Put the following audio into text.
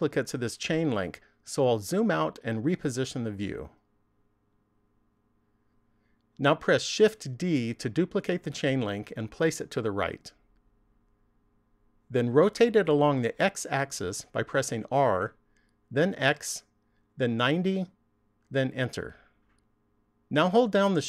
duplicate to this chain link, so I'll zoom out and reposition the view. Now press Shift-D to duplicate the chain link and place it to the right. Then rotate it along the X-axis by pressing R, then X, then 90, then Enter. Now hold down the